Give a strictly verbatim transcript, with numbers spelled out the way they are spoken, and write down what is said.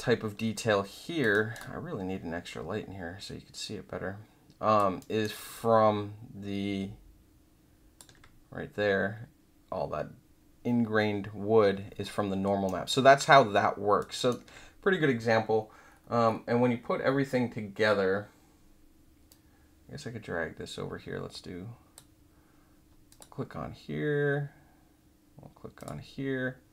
type of detail here, I really need an extra light in here so you can see it better, um, is from the, right there, all that ingrained wood is from the normal map. So that's how that works. So pretty good example. Um, and when you put everything together, I guess I could drag this over here. Let's do, click on here, we'll click on here.